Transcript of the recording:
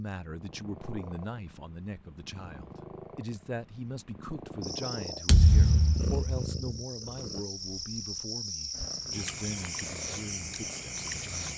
matter that you were putting the knife on the neck of the child. It is that he must be cooked for the giant who is here, or else no more of my world will be before me." Just then he could be hearing footsteps in the giant's